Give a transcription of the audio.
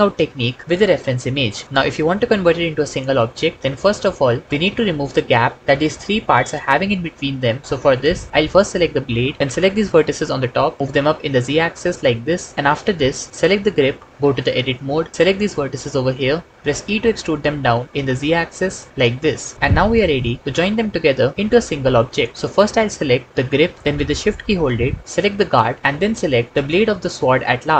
out technique with a reference image. Now if you want to convert it into a single object, then first of all we need to remove the gap that these three parts are having in between them. So for this I'll first select the blade and select these vertices on the top, move them up in the z-axis like this, and after this select the grip, go to the edit mode, select these vertices over here, press E to extrude them down in the z-axis like this, and now we are ready to join them together into a single object. So first I'll select the grip, then with the shift key hold it, select the guard, and then select the blade of the sword at last.